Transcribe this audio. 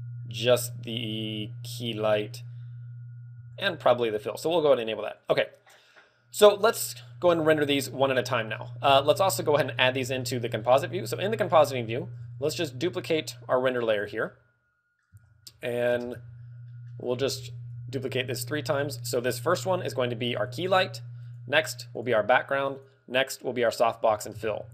just the key light and probably the fill. So we'll go ahead and enable that. Okay, so let's go ahead and render these one at a time now. Let's also go ahead and add these into the composite view. So in the compositing view, let's just duplicate our render layer here. And we'll just duplicate this 3 times. So this first one is going to be our key light. Next will be our background. Next will be our softbox and fill.